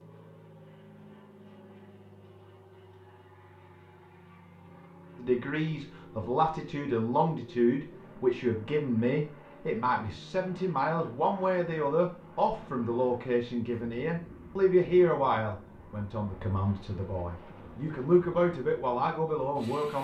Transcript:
The degrees of latitude and longitude which you have given me, it might be 70 miles one way or the other off from the location given here. I'll leave you here a while, went on the commander to the boy. You can look about a bit while I go below and work on